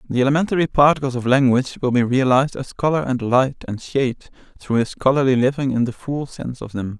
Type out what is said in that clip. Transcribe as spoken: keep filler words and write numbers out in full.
The elementary particles of language will be realized as color and light and shade through his scholarly living in the full sense of them.